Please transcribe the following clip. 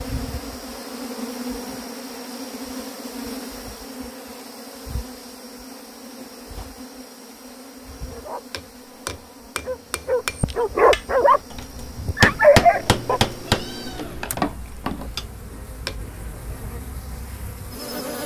(no speech)